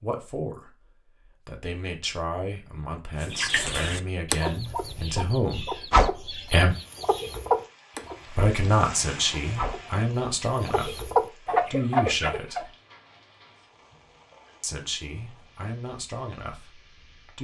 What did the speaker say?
What for? That they may try a month hence to marry me again, and to whom? But I cannot, said she. I am not strong enough. Do you shut it, said she. I am not strong enough.